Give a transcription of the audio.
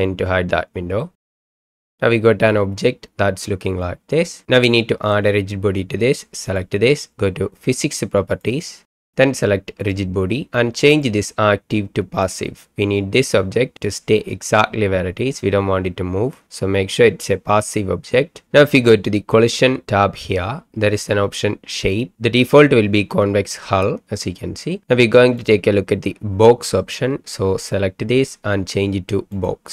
and to hide that window. Now we got an object that's looking like this. Now we need to add a rigid body to this. Select this, go to physics properties, then select rigid body and change this active to passive. We need this object to stay exactly where it is. We don't want it to move. So make sure it's a passive object. Now if we go to the collision tab here, there is an option shape. The default will be convex hull, as you can see. Now we're going to take a look at the box option. So select this and change it to box.